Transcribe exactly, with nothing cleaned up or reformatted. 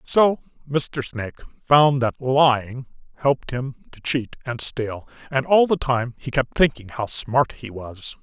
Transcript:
So Mister Snake found that lying helped him to cheat and steal, and all the time he kept thinking how smart he was.